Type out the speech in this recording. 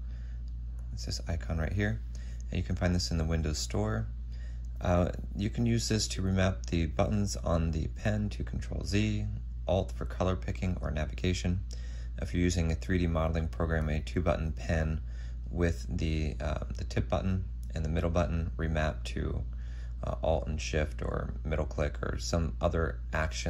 It's this icon right here, and you can find this in the Windows Store. You can use this to remap the buttons on the pen to Control-Z, Alt for color picking or navigation. If you're using a 3D modeling program, a 2-button pen with the tip button and the middle button remap to Alt and Shift or middle click or some other action